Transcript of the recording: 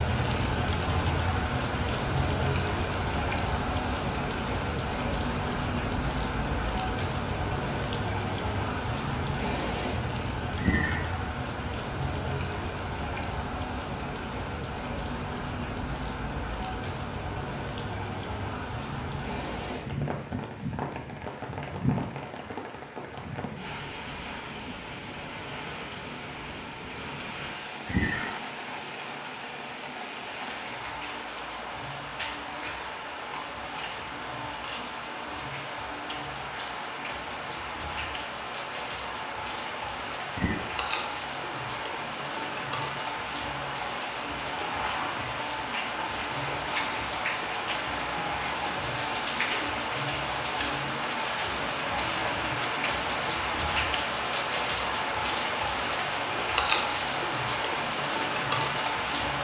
(no speech)